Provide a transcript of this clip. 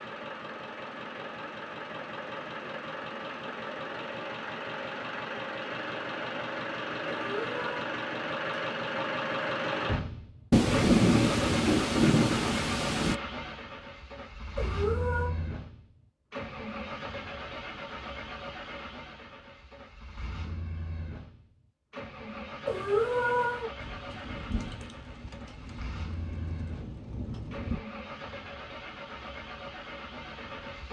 (no speech)